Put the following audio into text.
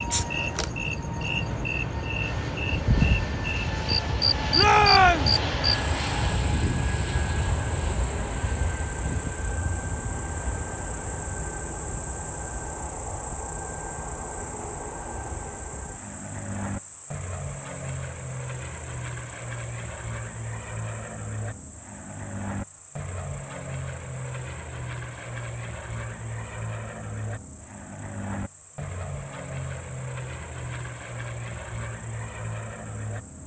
(no speech)